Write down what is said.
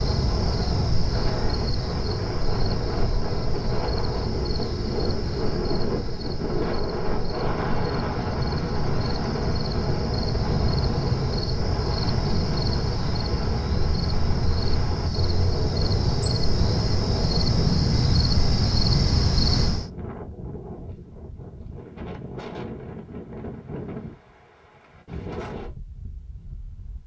(no speech)